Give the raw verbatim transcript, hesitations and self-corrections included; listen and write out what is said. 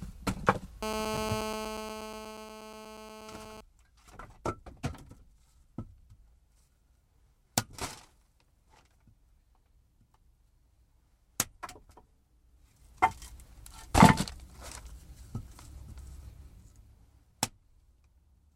(no speech)